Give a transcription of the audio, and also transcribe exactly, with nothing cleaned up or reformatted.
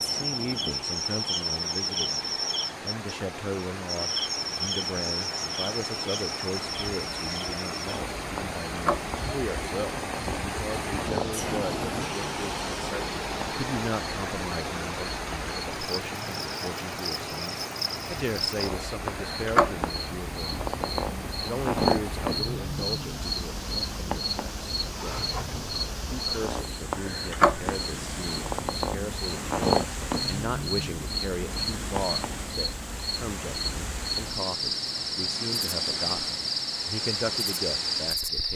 Same evening, some councilmen visited M. de Chateau Renaud, M. de Bray, and five or six other choice spirits whom we did not know, even by name. We ourselves, because we generally judge of the gifted and excitement. Could you not compromise matters and give a portion of the fortune to your son? I dare say it is something disparaging in view of them. It only proves how little indulgence you have of your sex. Two persons for whom he had prepared this scheme, scarcely enjoyed, and not wishing to carry it too far, said, "Come, gentlemen, some coffee." We seem to have forgotten. He conducted the guest back to the table.